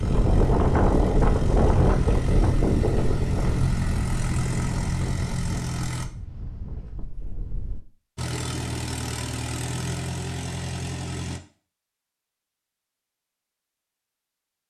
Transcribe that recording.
(no speech)